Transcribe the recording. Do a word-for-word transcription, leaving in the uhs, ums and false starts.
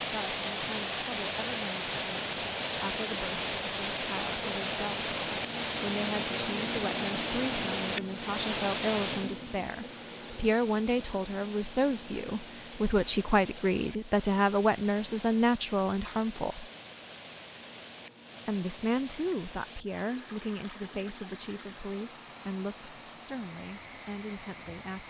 Thus, in a time of trouble everyone looked to him. After the birth of their first child, who was delicate, when they had to change the wet nurse three times and Natásha fell ill from despair, Pierre one day told her of Rousseau's view, with which he quite agreed, that to have a wet nurse is unnatural and harmful. And this man too, thought Pierre, looking into the face of the chief of police, and looked sternly and intently after